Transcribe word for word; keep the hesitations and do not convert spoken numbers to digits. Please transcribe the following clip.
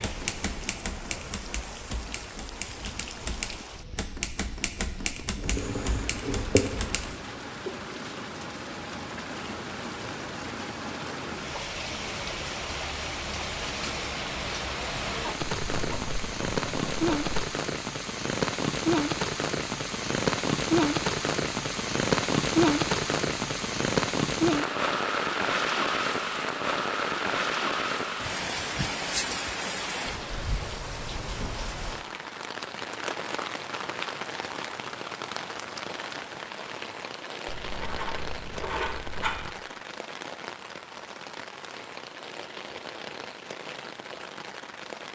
(no speech)